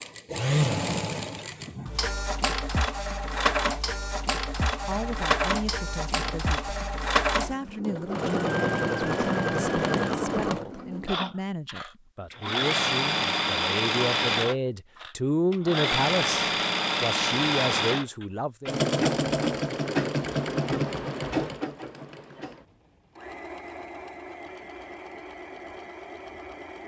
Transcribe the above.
all without any assistance with their feet. This afternoon, one of the coaches returned to skiing spectacled and couldn't manage it. But who is she, the lady of the dead, tombed in a palace? Was she as those who love their...